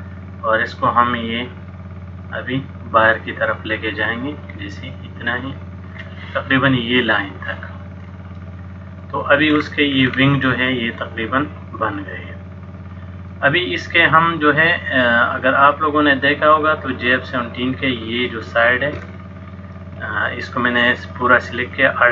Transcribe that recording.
और इसको हम ये अभी बाहर की तरफ लेके जाएंगे, जैसे इतना ही तकरीबन ये लाइन तक। तो अभी उसके ये विंग जो है ये तकरीबन बन गए हैं। अभी इसके हम जो है अगर आप लोगों ने देखा होगा तो JF-17 के ये जो साइड है इसको मैंने पूरा सिलेक्ट किया,